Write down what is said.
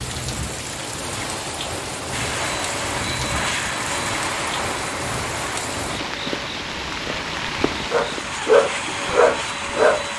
(no speech)